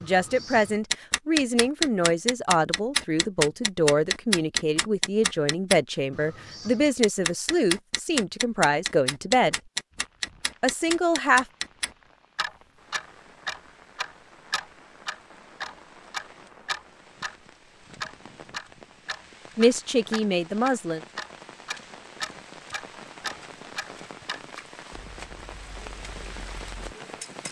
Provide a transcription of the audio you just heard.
Just at present, reasoning from noises audible through the bolted door that communicated with the adjoining bedchamber, the business of a sleuth seemed to comprise going to bed. A single half Miss Chicky made the muslin.